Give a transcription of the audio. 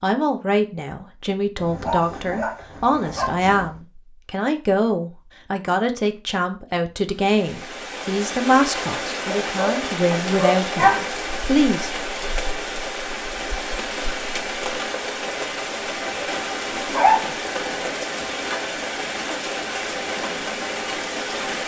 "I'm all right now," Jimmy told the doctor. "Honest, I am. Can I go? I gotta take Champ out to the game. He's the mascot, and we can't win without him. Please."